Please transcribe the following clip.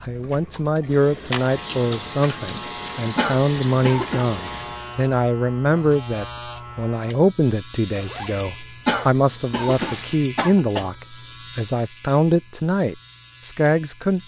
I went to my bureau tonight for something and found the money gone. Then I remembered that when I opened it 2 days ago, I must have left the key in the lock, as I found it tonight. Skaggs couldn't